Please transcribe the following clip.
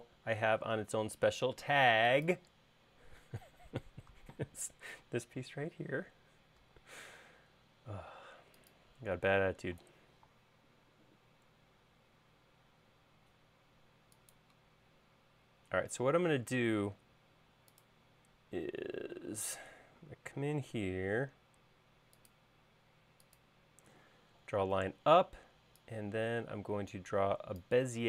I have on its own special tag. It's this piece right here. Got a bad attitude. All right, so what I'm going to do is I'm going to come in here, draw a line up, and then I'm going to draw a Bezier